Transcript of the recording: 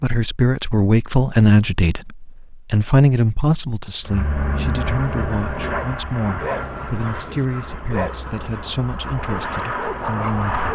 but her spirits were wakeful and agitated, and finding it impossible to sleep, she determined to watch once more for the mysterious appearance that had so much interested and alarmed her.